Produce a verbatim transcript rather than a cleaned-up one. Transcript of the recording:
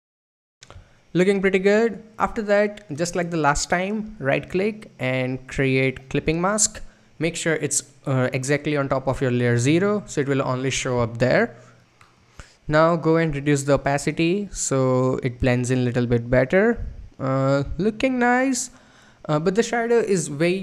Looking pretty good. After that, just like the last time, right click and create clipping mask. Make sure it's uh, exactly on top of your layer zero, so it will only show up there. Now go and reduce the opacity so it blends in a little bit better. Uh, looking nice, uh, but the shadow is way